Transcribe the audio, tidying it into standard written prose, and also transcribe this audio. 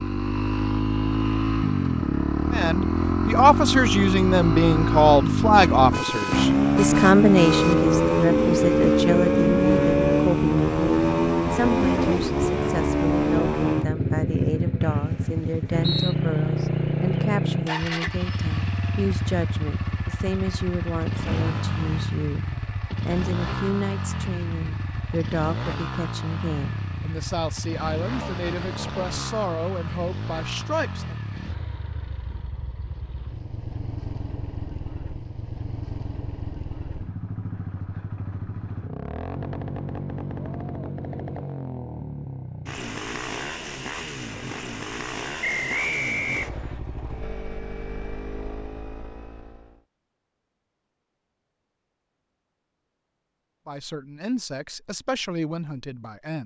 and the officers using them being called flag officers. This combination gives the requisite agility needed for coping with heat. Some hikers successfully locate them by the aid of dogs in their dens or burrows and capture them in the daytime. Use judgment, the same as you would want someone to use you. And in a few nights' training, your dog will be catching game. In the South Sea Islands, the native expressed sorrow and hope by stripes. By certain insects, especially when hunted by ants.